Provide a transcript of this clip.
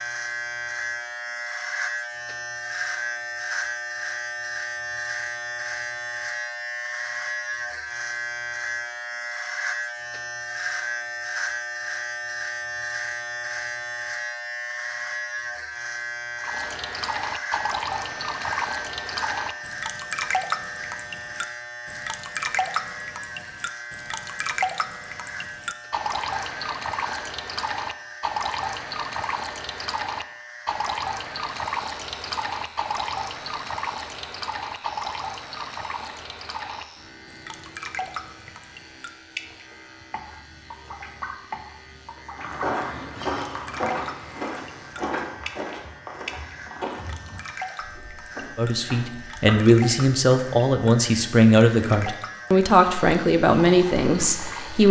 About his feet, and releasing himself all at once, he sprang out of the cart. We talked frankly about many things.